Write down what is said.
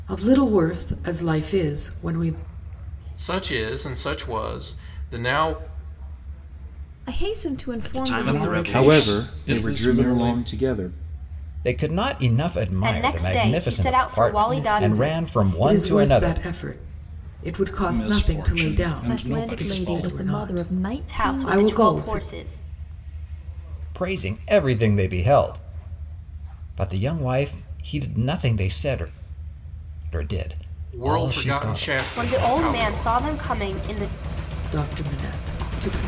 Of little worth as life is when we... Such is and such was the now... I hasten to inform you. However, they were driven along together. They could not enough admire the magnificent apartments and ran from one to another. That effort. It would cost nothing to lay down. The Icelandic lady was the mother of Knight's house with the 12 horses. Praising everything they beheld. But the young wife heeded nothing they said or did. World-forgotten Shasta. When the old man saw them coming in the... Dr. Manette took